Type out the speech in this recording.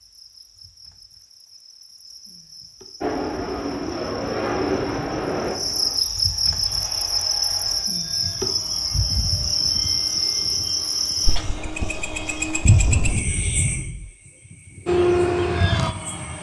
(no speech)